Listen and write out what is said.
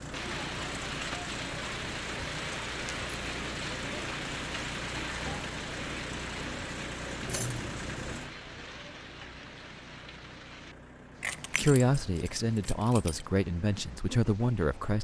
Curiosity extended to all of those great inventions which are the wonder of Christ.